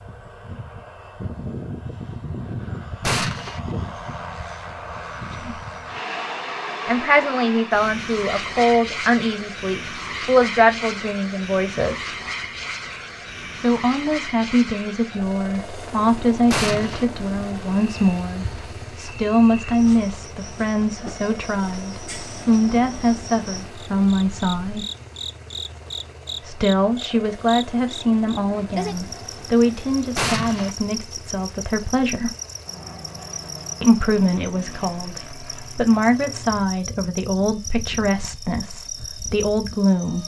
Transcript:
And presently he fell into a cold, uneasy sleep, full of dreadful dreams and voices. So on those happy days of yore, oft as I dare to dwell once more, still must I miss the friends so tried, whom death has severed from my side. Still, she was glad to have seen them all again, though a tinge of sadness mixed itself with her pleasure. Improvement it was called, but Margaret sighed over the old picturesqueness, the old gloom,